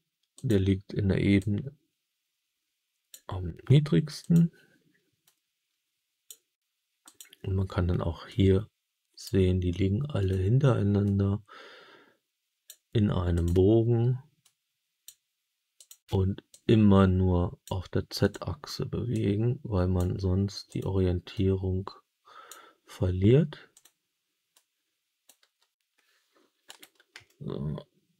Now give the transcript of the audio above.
Der liegt in der Ebene am niedrigsten. Und man kann dann auch hier sehen, die liegen alle hintereinander in einem Bogen und immer nur auf der Z-Achse bewegen, weil man sonst die Orientierung verliert. So,